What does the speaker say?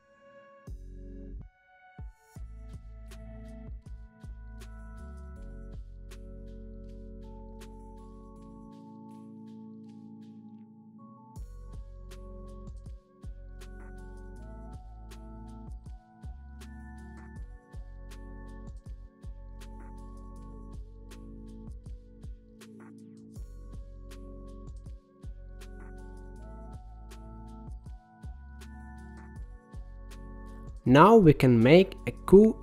Now we can make a cool